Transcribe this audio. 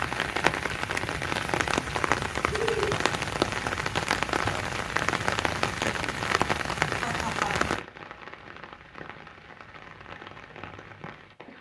(no speech)